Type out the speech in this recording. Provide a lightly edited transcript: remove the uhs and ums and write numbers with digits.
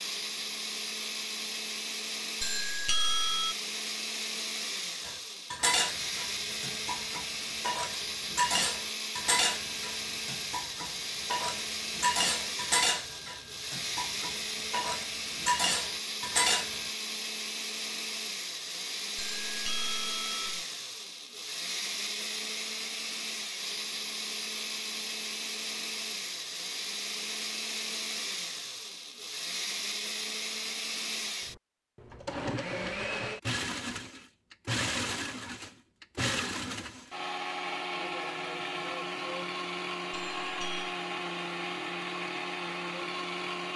(no speech)